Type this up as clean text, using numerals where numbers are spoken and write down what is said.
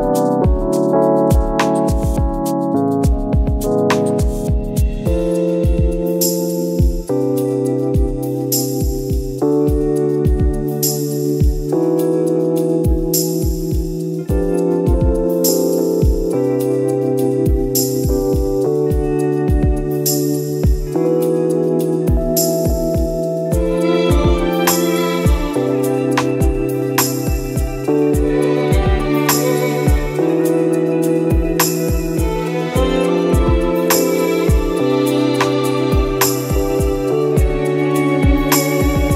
(no speech)